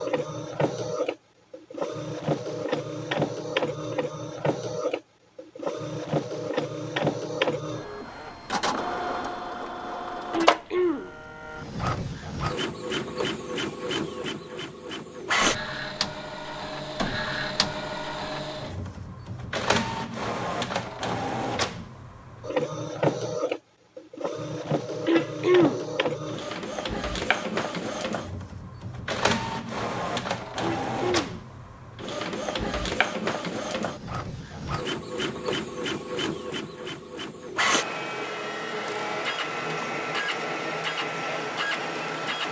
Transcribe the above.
(no speech)